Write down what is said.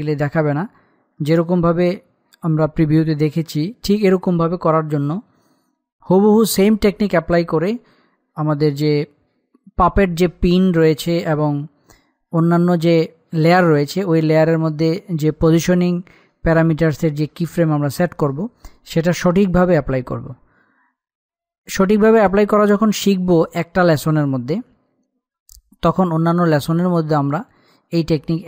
দিলে দেখাবে না। যেরকমভাবে আমরা প্রিভিউতে দেখেছি ঠিক এরকমভাবে করার জন্য হুবহু সেম টেকনিক অ্যাপ্লাই করে আমাদের যে পাপেট যে পিন রয়েছে এবং অন্যান্য যে লেয়ার রয়েছে ওই লেয়ারের মধ্যে যে পজিশনিং প্যারামিটারসের যে কিফ্রেম আমরা সেট করব সেটা সঠিকভাবে অ্যাপ্লাই করব। সঠিকভাবে অ্যাপ্লাই করা যখন শিখব একটা লেসনের মধ্যে, তখন অন্যান্য লেসনের মধ্যে আমরা এই টেকনিক